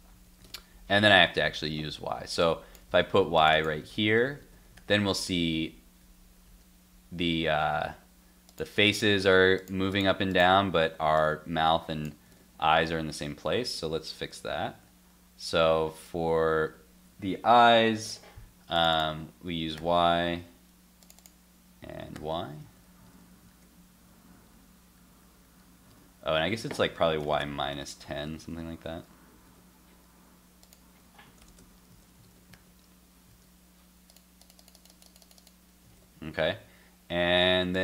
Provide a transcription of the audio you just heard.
And then I have to actually use y. So if I put y right here, then we'll see the faces are moving up and down, but our mouth and eyes are in the same place. So let's fix that. So for the eyes, we use y and y. Oh, and I guess it's like probably y minus 10, something like that. Okay, and then